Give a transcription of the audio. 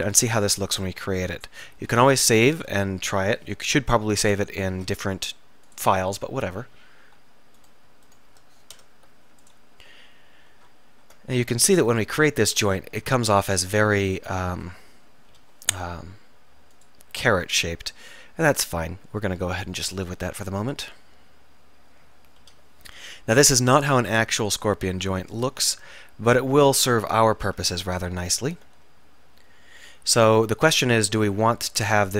and see how this looks when we create it. You can always save and try it. You should probably save it in different files, but whatever. And you can see that when we create this joint, it comes off as very carrot shaped, and that's fine. We're going to go ahead and just live with that for the moment. Now this is not how an actual scorpion joint looks, but it will serve our purposes rather nicely. So the question is, do we want to have